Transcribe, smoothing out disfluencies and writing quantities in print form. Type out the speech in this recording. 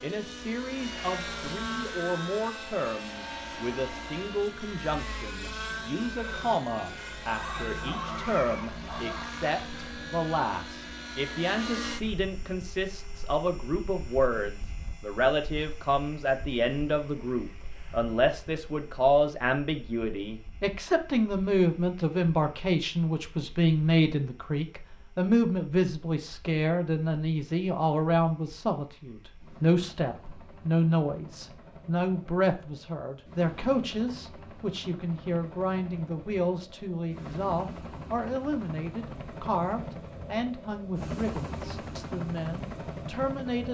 In a series of 3 or more terms with a single conjunction, use a comma after each term except the last. If the antecedent consists of a group of words, the relative comes at the end of the group, unless this would cause ambiguity. Excepting the movement of embarkation which was being made in the creek, a movement visibly scared and uneasy all around with solitude. No step, no noise, no breath was heard. Their coaches, which you can hear grinding the wheels 2 leagues off, are illuminated, carved, and hung with ribbons. The men terminated